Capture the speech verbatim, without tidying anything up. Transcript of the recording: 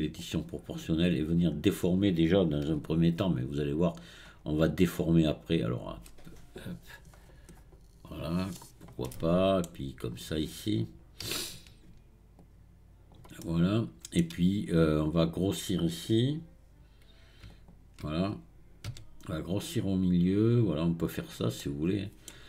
l'édition proportionnelle et venir déformer déjà dans un premier temps, mais vous allez voir, on va déformer après. Alors, hop, hop, voilà, pourquoi pas, puis comme ça ici. Voilà, et puis euh, on va grossir ici. Voilà, on va grossir au milieu. Voilà, on peut faire ça si vous voulez.